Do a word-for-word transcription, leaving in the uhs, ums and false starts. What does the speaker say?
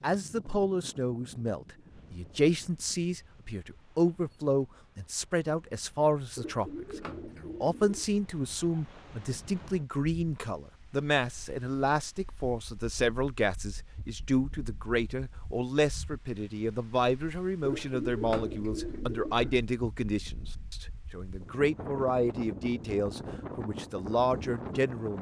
As the polar snows melt, the adjacent seas appear to overflow and spread out as far as the tropics, and are often seen to assume a distinctly green color. The mass and elastic force of the several gases is due to the greater or less rapidity of the vibratory motion of their molecules under identical conditions, showing the great variety of details for which the larger general